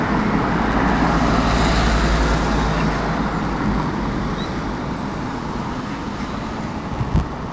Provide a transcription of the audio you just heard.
(no speech)